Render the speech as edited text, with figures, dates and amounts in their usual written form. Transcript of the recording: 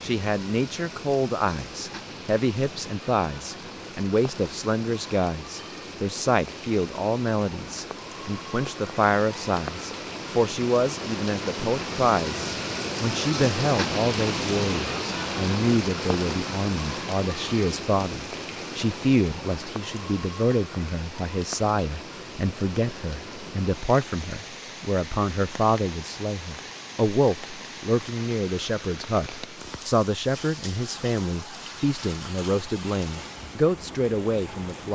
She had nature-cold eyes, heavy hips and thighs, and waist of slenderest guise. Their sight healed all maladies, and quenched the fire of sighs. For she was, even as the poet cries, when she beheld all those warriors, and knew that they were the army of Ardashir's father, she feared lest he should be diverted from her by his sire, and forget her, and depart from her, whereupon her father would slay her. A wolf, lurking near the shepherd's hut, saw the shepherd and his family feasting on the roasted lamb. Goats strayed away from the flock